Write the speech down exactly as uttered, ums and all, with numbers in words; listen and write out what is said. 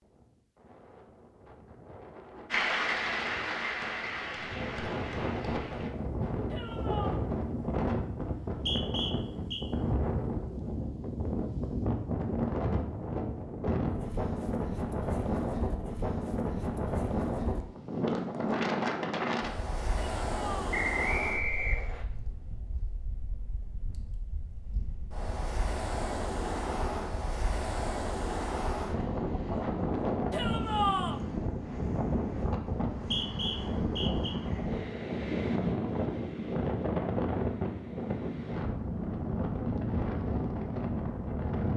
(no speech)